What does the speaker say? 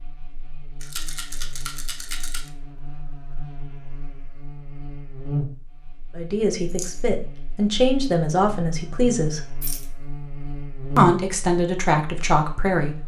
Ideas he thinks fit, and change them as often as he pleases. Hunt extended a tract of chalk prairie,